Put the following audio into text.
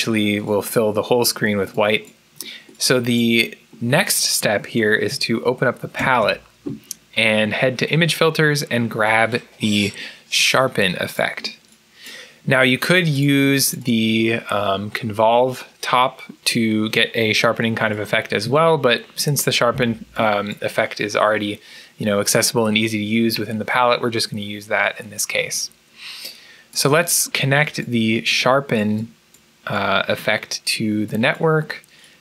actually will fill the whole screen with white. So the next step here is to open up the palette and head to image filters and grab the sharpen effect. Now you could use the convolve top to get a sharpening kind of effect as well, but since the sharpen effect is already accessible and easy to use within the palette, we're just going to use that in this case. So let's connect the sharpen effect to the network